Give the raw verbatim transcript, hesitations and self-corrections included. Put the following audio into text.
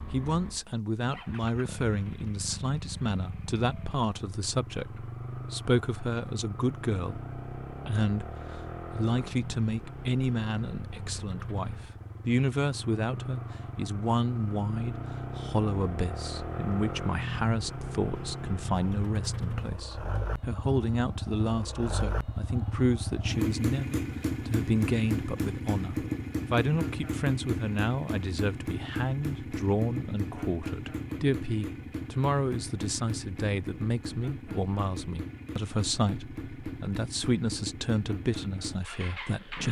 He once, and without my referring in the slightest manner to that part of the subject, spoke of her as a good girl, and likely to make any man an excellent wife. The universe without her is one wide, hollow abyss in which my harassed thoughts can find no resting place. Her holding out to the last also, I think, proves that she was never to have been gained but with honour. If I do not keep friends with her now, I deserve to be hanged, drawn, and quartered. Dear P, tomorrow is the decisive day that makes me, or mars me, out of her sight, and that sweetness has turned to bitterness, I fear. That